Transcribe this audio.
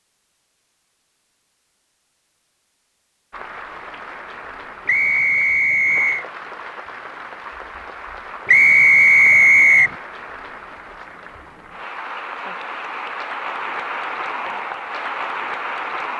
(no speech)